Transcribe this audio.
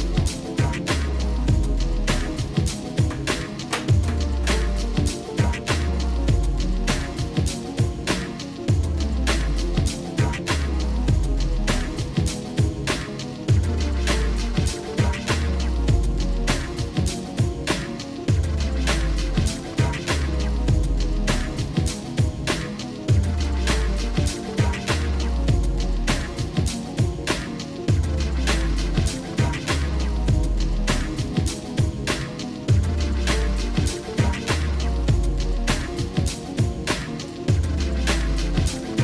(no speech)